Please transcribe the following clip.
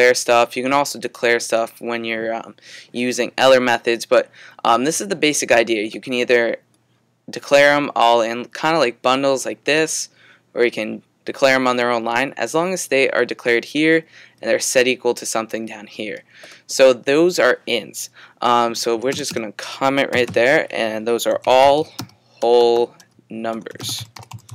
declare stuff. You can also declare stuff when you're using Euler methods, but this is the basic idea. You can either declare them all in kind of like bundles like this, or you can declare them on their own line, as long as they are declared here and they're set equal to something down here. So those are ints. So we're just going to comment right there, and those are all whole numbers.